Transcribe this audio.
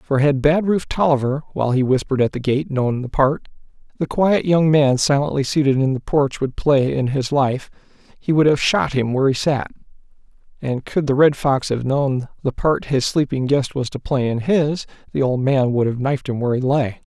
For had Bad Rufe Tolliver, while he whispered at the gate, known the part, the quiet young man silently seated in the porch would play in his life, he would have shot him where he sat. And could the Red Fox have known the part his sleeping guest was to play in his, the old man would have knifed him where he lay.